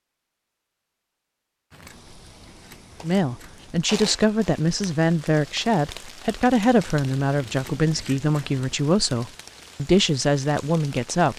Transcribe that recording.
mail, and she discovered that Mrs. Van Varkshad had got ahead of her in the matter of Jakubinski, the monkey virtuoso. Dishes as that woman gets up,